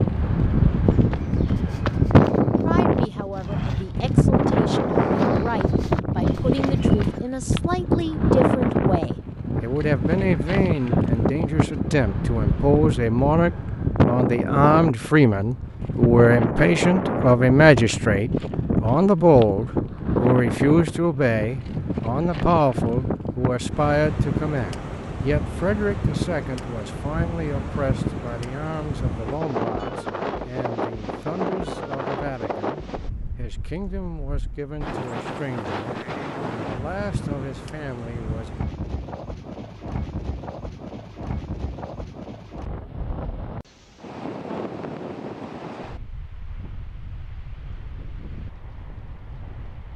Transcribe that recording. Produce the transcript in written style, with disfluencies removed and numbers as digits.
Prior, however, of the exaltation of being right by putting the truth in a slightly different way. It would have been a vain and dangerous attempt to impose a monarch on the armed freemen who were impatient of a magistrate, on the bold who refused to obey, on the powerful who aspired to command. Yet Frederick II was finally oppressed by the arms of the Lombards and the thunders of the Vatican. His kingdom was given to a stranger, and the last of his family was